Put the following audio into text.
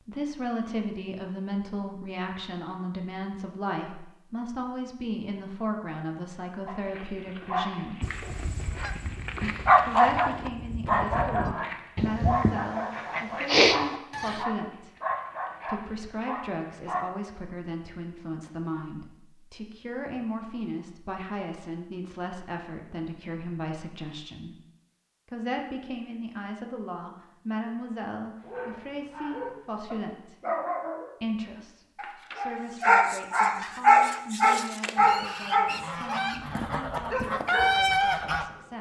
This relativity of the mental reaction on the demands of life must always be in the foreground of the psychotherapeutic regime. The red became in the eyes of the world Mademoiselle Fortunette. To prescribe drugs is always quicker than to influence the mind. To cure a morphinist by Hyacin needs less effort than to cure him by suggestion. Cosette became in the eyes of the law Mademoiselle Fortunette. Interest. Service for great enthusiasm,